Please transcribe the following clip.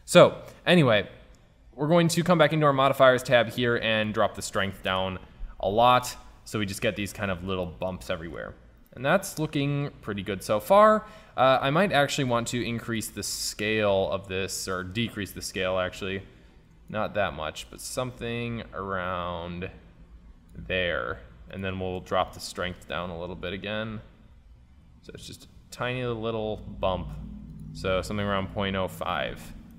So anyway, we're going to come back into our modifiers tab here and drop the strength down a lot. So we just get these kind of little bumps everywhere. And that's looking pretty good so far. I might actually want to increase the scale of this, or decrease the scale actually. Not that much, but something around there. And then we'll drop the strength down a little bit again. So it's just a tiny little bump. So something around 0.05.